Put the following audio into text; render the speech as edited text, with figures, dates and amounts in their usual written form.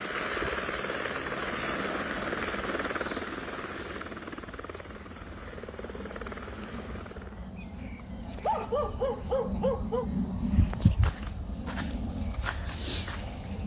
(no speech)